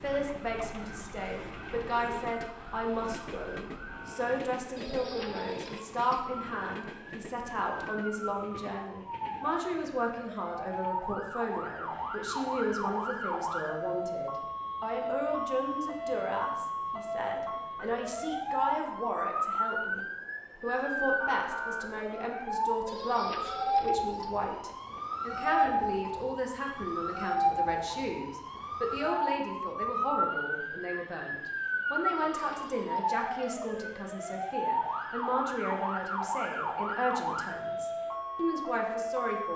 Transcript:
Phyllis begs him to stay, but Guy said, "I must go." So, dressed in pilgrim robes, with staff in hand, he set out on his long journey. Marjorie was working hard over a portfolio, which she knew was one of the things Dora wanted. "I am Earl Jones of Duras," he said, "and I seek Guy of Warwick to help me." Whoever fought best was to marry the Emperor's daughter Blanche, which means white. And Karen believed all this happened on account of the red shoes, but the old lady thought they were horrible, and they were burnt. When they went out to dinner, Jackie escorted Cousin Sophia, and Marjorie overheard him say, in urgent tones, his wife was sorry for